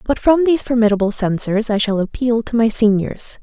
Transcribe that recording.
But from these formidable censors I shall appeal to my seniors.